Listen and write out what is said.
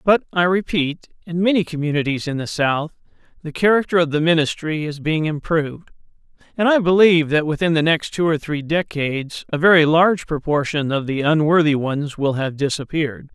But I repeat, in many communities in the South, the character of the ministry is being improved. And I believe that within the next 2 or 3 decades, a very large proportion of the unworthy ones will have disappeared.